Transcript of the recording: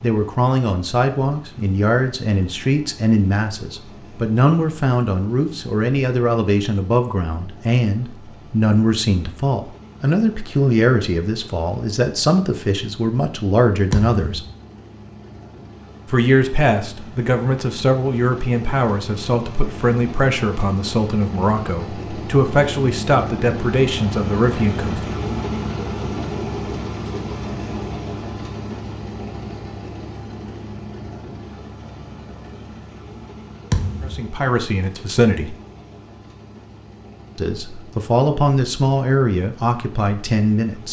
They were crawling on sidewalks, in yards, and in streets, and in masses. But none were found on roofs or any other elevation above ground, and none were seen to fall. Another peculiarity of this fall is that some of the fishes were much larger than others. For years past, the governments of several European powers have sought to put friendly pressure upon the Sultan of Morocco to effectually stop the depredations of the Riffian coast. Piracy in its vicinity. The fall upon this small area occupied 10 minutes.